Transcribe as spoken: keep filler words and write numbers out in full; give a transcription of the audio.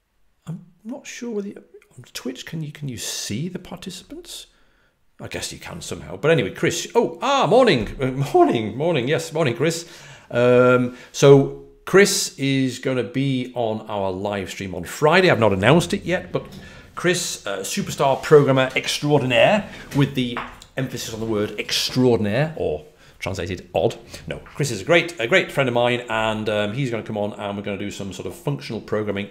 I'm not sure whether you, on Twitch, can you, can you see the participants? I guess you can somehow. But anyway, Chris, oh, ah, morning, morning, morning. Yes, morning, Chris. Um, so Chris is going to be on our live stream on Friday. I've not announced it yet, but Chris, uh, superstar programmer extraordinaire, with the emphasis on the word extraordinaire, or translated odd. No, Chris is a great, a great friend of mine, and um, he's going to come on, and we're going to do some sort of functional programming